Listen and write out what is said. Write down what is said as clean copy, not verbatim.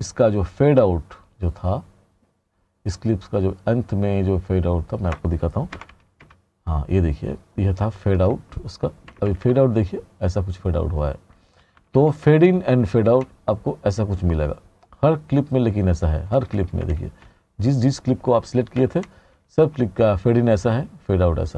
इसका जो fade out जो था, इस क्लिप्स का जो अंत में जो फेड आउट था, मैं आपको दिखाता हूँ। हाँ ये देखिए, यह था फेड आउट उसका। अभी फेड आउट देखिए, ऐसा कुछ फेड आउट हुआ है। तो fade in and fade out आपको ऐसा कुछ मिलेगा हर क्लिप में, लेकिन ऐसा है हर क्लिप में। देखिए जिस क्लिप को आप सिलेक्ट किए थे सब क्लिप का फेड इन ऐसा है, फेड आउट ऐसा है।